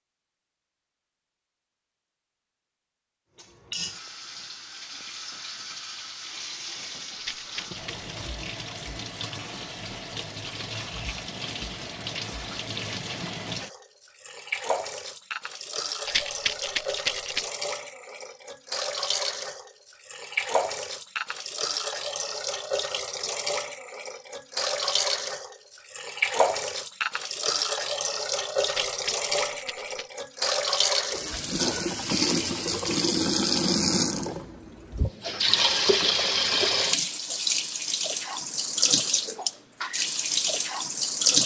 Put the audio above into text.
(no speech)